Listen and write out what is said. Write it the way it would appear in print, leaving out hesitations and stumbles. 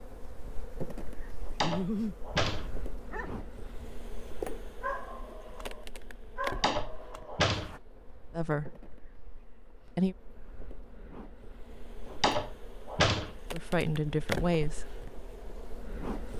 Ever. And we're frightened in different ways.